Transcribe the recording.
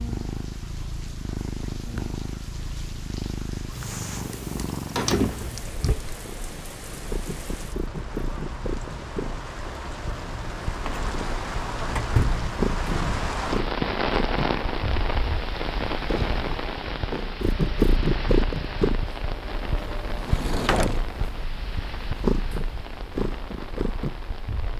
(no speech)